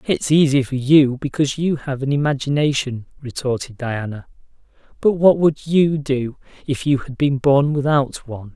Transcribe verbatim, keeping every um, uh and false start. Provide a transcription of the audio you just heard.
"It's easy for you because you have an imagination," retorted Diana. "But what would you do if you had been born without one?"